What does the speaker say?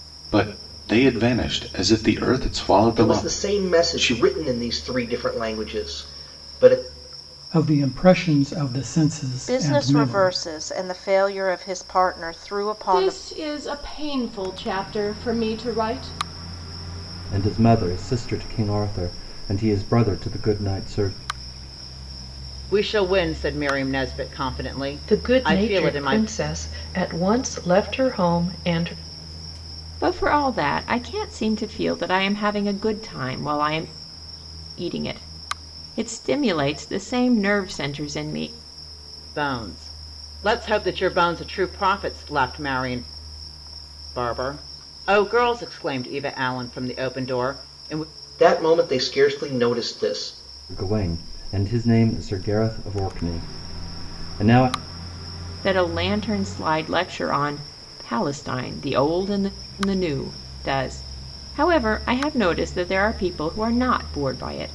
But they had vanished, as if the earth had swallowed them up. It was the same message written in these 3 different languages, but of the impressions of the senses. Business reverses, and the failure of his partner threw upon This is a painful chapter for me to write. And his mother is sister to King Arthur, and he is brother to the good knight Sir. We shall win, said Miriam Nesbit confidently. The good-natured princess at once left her home and... But for all that, I can't seem to feel that I am having a good time while I am eating it. It stimulates the same nerve centers in me. Bones. Let's hope that your bones are true prophets, laughed Marion Barber. Oh, girls, exclaimed Eva Allen from the open door. And that moment they scarcely noticed this. Gawain, and his name is Sir Gareth of Orkney. And now... That a lantern slide lecture on Palestine, the old and the new, does. However, I have noticed that there are people who are not bored by it.